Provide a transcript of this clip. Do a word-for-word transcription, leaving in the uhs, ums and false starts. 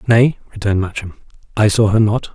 "Nay," returned Matcham, "I saw her not,